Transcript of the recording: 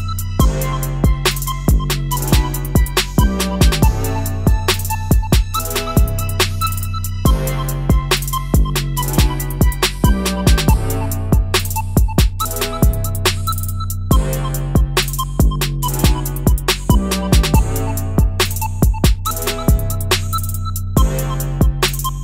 (no speech)